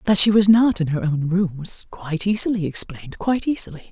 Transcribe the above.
That she was not in her own room was quite easily explained, quite easily.